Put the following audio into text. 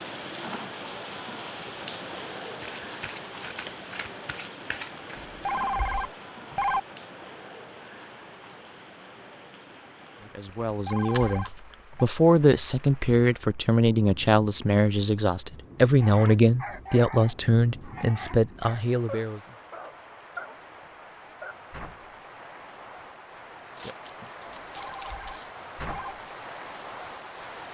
As well as in the order. Before the second period for terminating a childless marriage is exhausted. Every now and again, the outlaws turned and sped a hail of arrows.